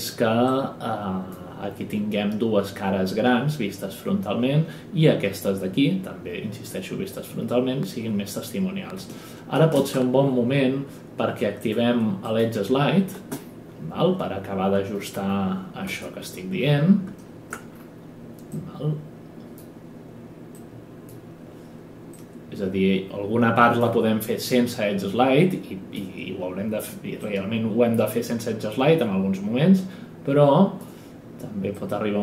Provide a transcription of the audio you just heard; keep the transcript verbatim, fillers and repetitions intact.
és que eh, aquí tinguem dues cares grans vistes frontalment i aquestes d'aquí, també insisteixo vistes frontalment, siguin més testimonials. Ara pot ser un bon moment perquè activem l'Edge Slide, val? Per acabar d'ajustar això que estic dient. Val? És a dir, alguna part la podem fer sense Edge Slide i, i, i, ho haurem de, i realment ho hem de fer sense Edge Slide en alguns moments, però també pot arribar